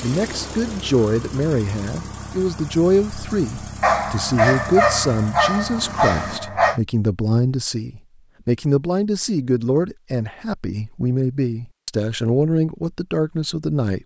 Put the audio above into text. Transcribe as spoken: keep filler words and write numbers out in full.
The next good joy that Mary had, it was the joy of three, to see her good Son, Jesus Christ, making the blind to see. Making the blind to see, good Lord, and happy we may be. Stash, and wondering what the darkness of the night